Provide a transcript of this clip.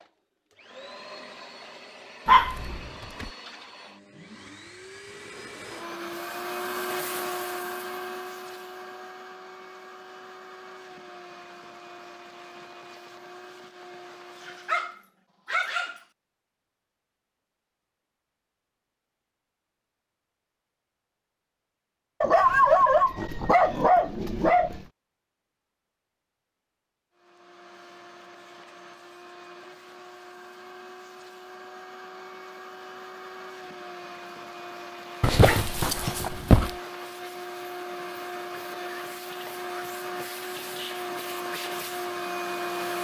(no speech)